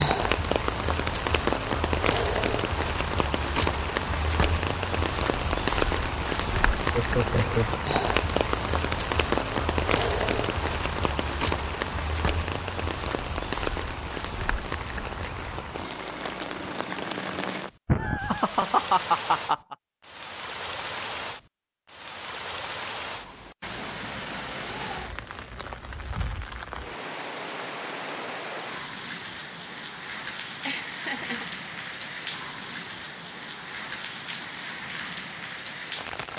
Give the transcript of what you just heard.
(no speech)